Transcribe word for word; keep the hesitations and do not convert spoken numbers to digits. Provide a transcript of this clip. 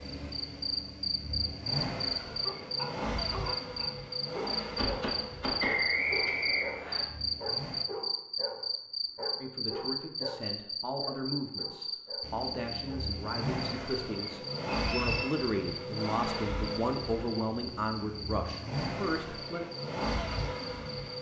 For the terrific descent, all other movements, all dashings and writhings and twistings, were obliterated and lost in the one overwhelming onward rush. First, when